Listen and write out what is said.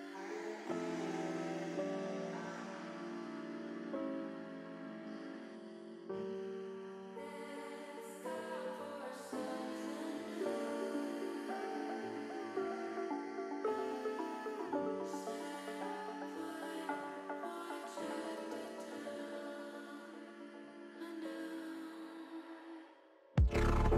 (no speech)